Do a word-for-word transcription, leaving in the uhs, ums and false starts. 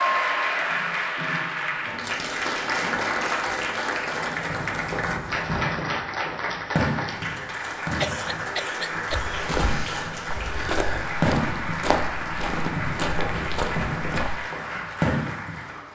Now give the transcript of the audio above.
(no speech)